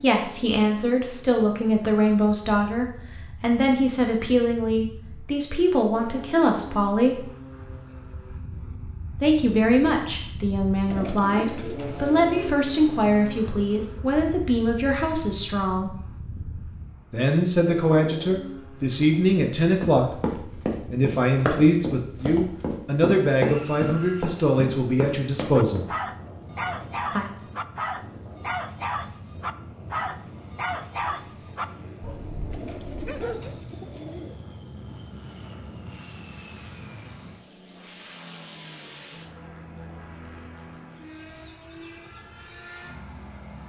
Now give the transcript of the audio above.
"Yes," he answered, still looking at the Rainbow's Daughter, and then he said appealingly, "These people want to kill us, Polly." "Thank you very much," the young man replied, "but let me first inquire, if you please, whether the beam of your house is strong." "Then," said the coadjutor, "this evening at 10 o'clock, and if I am pleased with you, another bag of 500 pistoles will be at your disposal."